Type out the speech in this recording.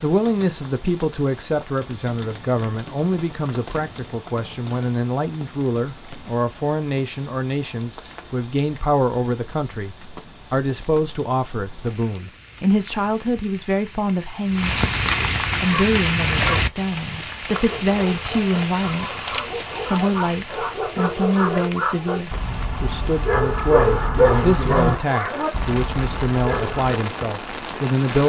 The willingness of the people to accept representative government only becomes a practical question when an enlightened ruler, or a foreign nation or nations who have gained power over the country, are disposed to offer it the boon. In his childhood he was very fond of hanging captives and burying them in quicksand. The fits varied too in violence. Some were light, and some were very severe. Which stood in its way. This was the task to which Mr. Mill applied himself, with an ability